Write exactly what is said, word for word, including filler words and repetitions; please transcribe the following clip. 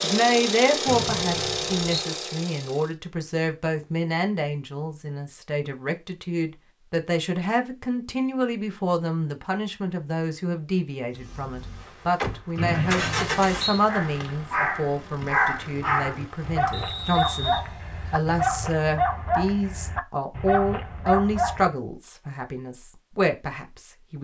may therefore perhaps be necessary, in order to preserve both men and angels in a state of rectitude, that they should have continually before them the punishment of those who have deviated from it. But we may hope that by some other means a fall from rectitude may be prevented. Johnson. Alas, sir, these are all only struggles for happiness, where perhaps he